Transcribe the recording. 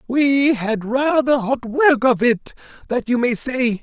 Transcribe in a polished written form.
We had rather hot work of it, that you may say.